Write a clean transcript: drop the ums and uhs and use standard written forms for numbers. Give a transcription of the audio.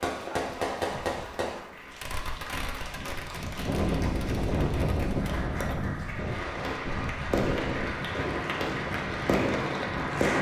(no speech)